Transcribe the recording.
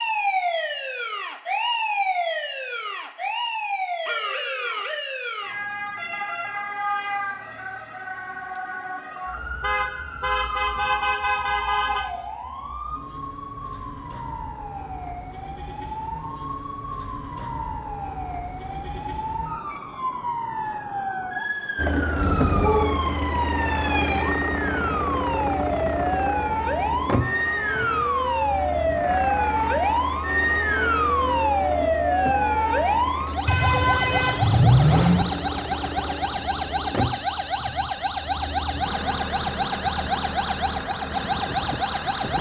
(no speech)